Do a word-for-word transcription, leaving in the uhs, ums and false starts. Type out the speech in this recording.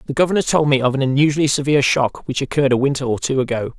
The governor told me of an unusually severe shock which occurred a winter or two ago.